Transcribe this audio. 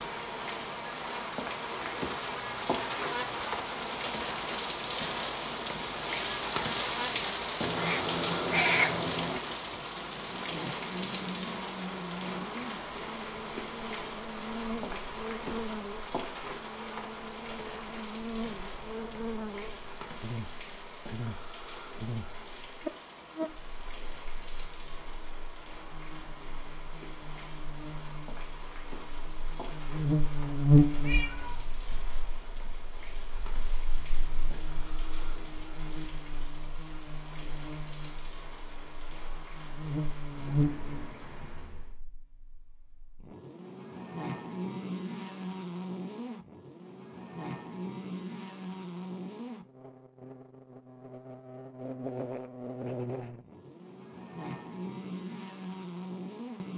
(no speech)